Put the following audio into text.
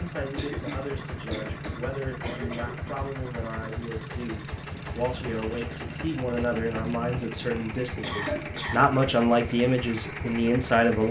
since I leave it to others to judge whether it be not probable that our ideas do, whilst we are awake, succeed one another in our minds at certain distances, not much unlike the images in the inside of a